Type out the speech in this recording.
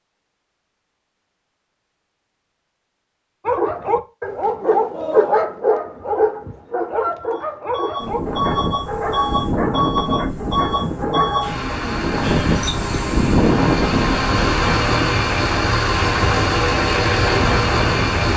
(no speech)